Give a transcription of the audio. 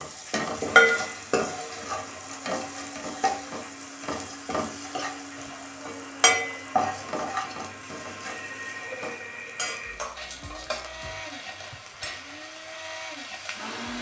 (no speech)